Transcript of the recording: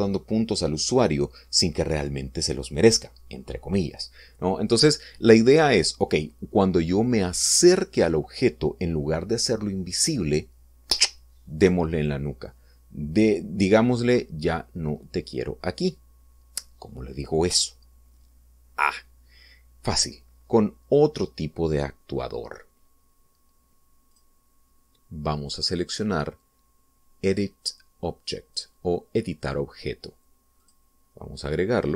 dando puntos al usuario sin que realmente se los merezca, entre comillas, ¿no? Entonces, la idea es, ok, cuando yo me acerque al objeto, en lugar de hacerlo invisible, démosle en la nuca. Digámosle, ya no te quiero aquí. ¿Cómo le digo eso? Fácil, con otro tipo de actuador. Vamos a seleccionar Edit Object o editar objeto. Vamos a agregarlo.